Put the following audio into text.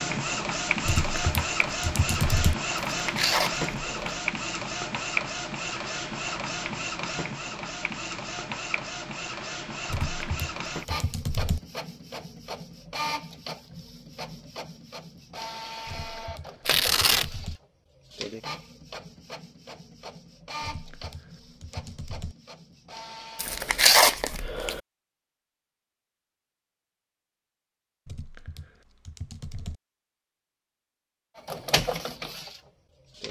(no speech)